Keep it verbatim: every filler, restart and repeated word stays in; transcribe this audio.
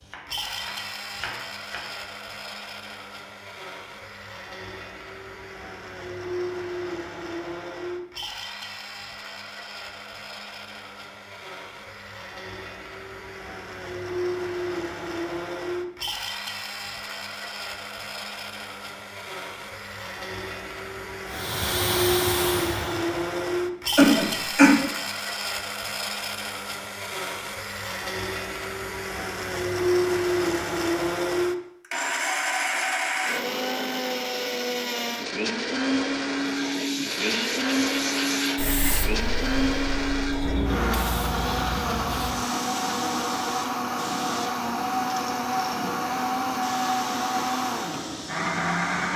(no speech)